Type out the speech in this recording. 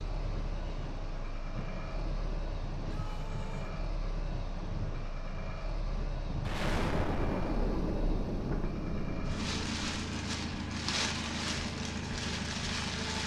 (no speech)